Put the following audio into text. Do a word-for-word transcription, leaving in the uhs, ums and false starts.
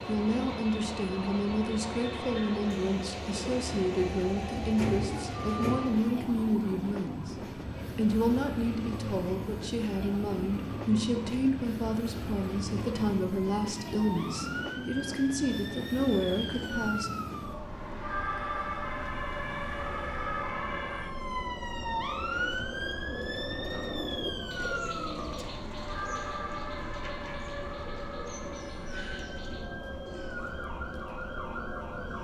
will now understand how my mother's grateful remembrance associated her with the interests of one new community of nuns. And you will not need to be told what she had in mind when she obtained my father's promise at the time of her last illness. It was conceded that nowhere could pass